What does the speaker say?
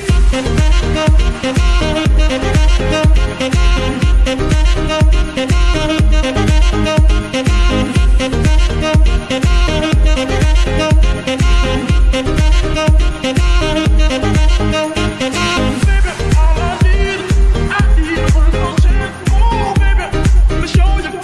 (no speech)